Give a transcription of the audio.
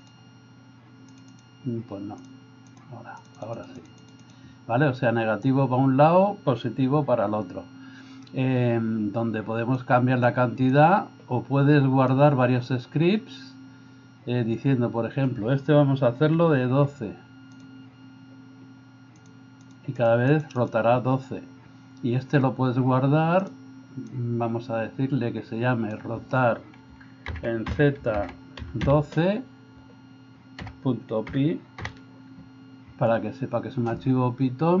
Pues no. Ahora sí. ¿Vale? O sea, negativo para un lado, positivo para el otro. Donde podemos cambiar la cantidad, o puedes guardar varios scripts diciendo, por ejemplo, este vamos a hacerlo de 12 y cada vez rotará 12, y este lo puedes guardar, vamos a decirle que se llame rotar en z12.py para que sepa que es un archivo Python